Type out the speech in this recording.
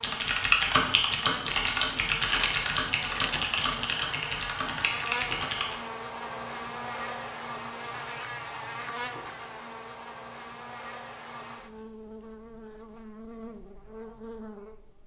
(no speech)